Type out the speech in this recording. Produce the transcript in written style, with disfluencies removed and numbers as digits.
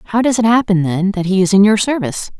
How does it happen then that he is in your service?